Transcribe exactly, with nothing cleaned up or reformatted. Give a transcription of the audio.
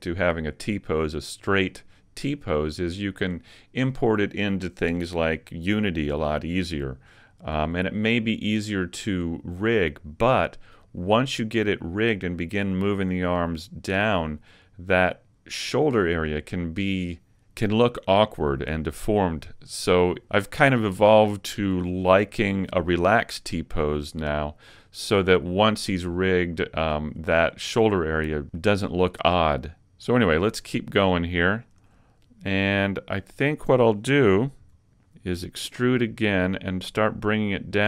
to having a T-pose, a straight T-pose, is you can import it into things like Unity a lot easier. Um, and it may be easier to rig, but once you get it rigged and begin moving the arms down, that shoulder area can be can look awkward and deformed. So I've kind of evolved to liking a relaxed T-pose now, so that once he's rigged, um, that shoulder area doesn't look odd. So anyway, let's keep going here. And I think what I'll do is extrude again and start bringing it down.